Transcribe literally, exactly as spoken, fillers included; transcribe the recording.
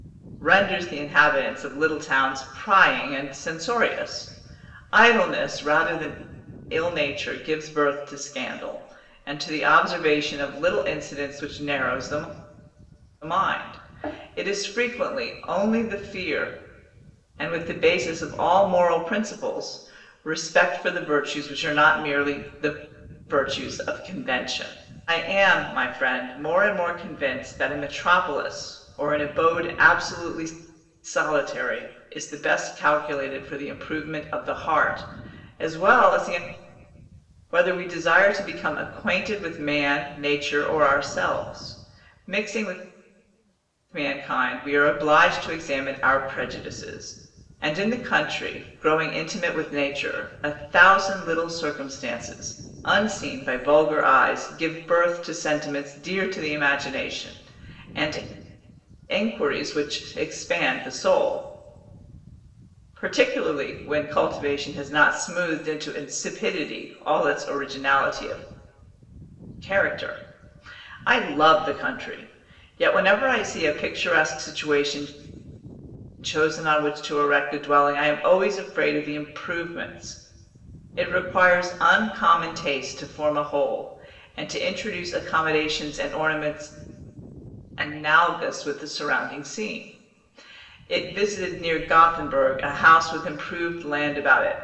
renders the inhabitants of little towns prying and censorious. Idleness rather than ill nature gives birth to scandal, and to the observation of little incidents which narrows the mind. It is frequently only the fear, and with the basis of all moral principles, respect for the virtues which are not merely the virtues of convention. I am, my friend, more and more convinced that a metropolis, or an abode absolutely solitary, is the best calculated for the improvement of the heart, as well as the whether we desire to become acquainted with man, nature, or ourselves. Mixing with mankind, we are obliged to examine our prejudices. And in the country, growing intimate with nature, a thousand little circumstances, unseen by vulgar eyes, give birth to sentiments dear to the imagination, and inquiries which expand the soul, particularly when cultivation has not smoothed into insipidity all its originality of character. I love the country, yet whenever I see a picturesque situation chosen on which to erect a dwelling, I am always afraid of the improvements. It requires uncommon taste to form a whole, and to introduce accommodations and ornaments analogous with the surrounding scene. It visited near Gothenburg a house with improved land about it,